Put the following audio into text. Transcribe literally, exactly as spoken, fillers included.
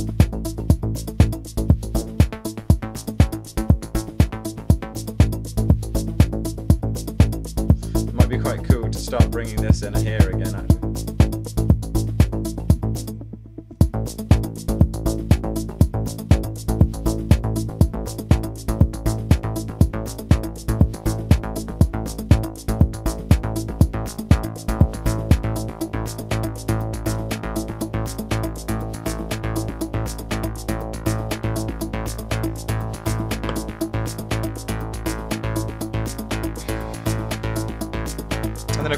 It might be quite cool to start bringing this in here again, actually. And then